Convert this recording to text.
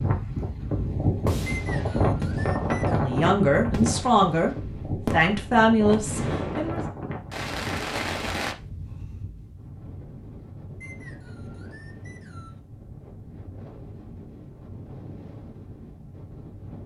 Younger and stronger, thanked Famulus.